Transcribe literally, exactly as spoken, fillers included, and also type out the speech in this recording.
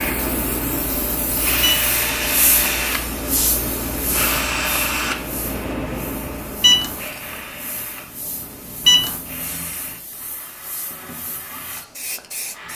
(no speech)